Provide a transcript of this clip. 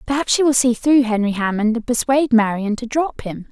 Perhaps she will see through Henry Hammond and persuade Marion to drop him.